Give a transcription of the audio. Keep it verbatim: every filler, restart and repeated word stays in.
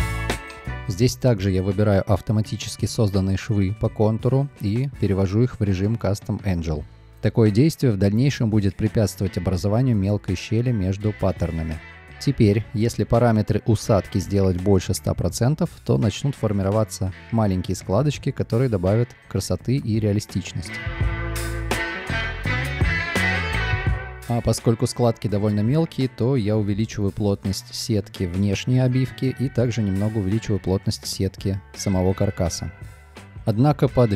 Здесь также я выбираю автоматически созданные швы по контуру и перевожу их в режим Custom Angel. Такое действие в дальнейшем будет препятствовать образованию мелкой щели между паттернами. Теперь, если параметры усадки сделать больше ста процентов, то начнут формироваться маленькие складочки, которые добавят красоты и реалистичности. А поскольку складки довольно мелкие, то я увеличиваю плотность сетки внешней обивки и также немного увеличиваю плотность сетки самого каркаса. Однако под